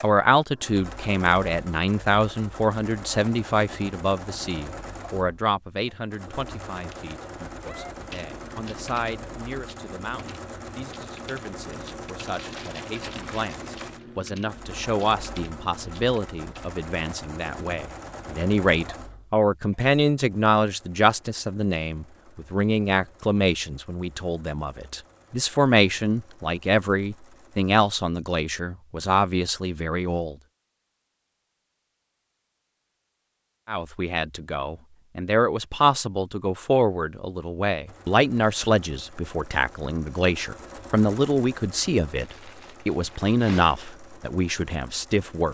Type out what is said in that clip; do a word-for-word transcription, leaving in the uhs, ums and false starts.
Our altitude came out at nine thousand four hundred seventy-five feet above the sea, or a drop of eight hundred twenty-five feet in the course of the day. On the side nearest to the mountain, these disturbances were such that a hasty glance was enough to show us the impossibility of advancing that way. At any rate, our companions acknowledged the justice of the name with ringing acclamations when we told them of it. This formation, like everything else on the glacier, was obviously very old. South we had to go, and there it was possible to go forward a little way, lighten our sledges before tackling the glacier. From the little we could see of it, it was plain enough that we should have stiff work.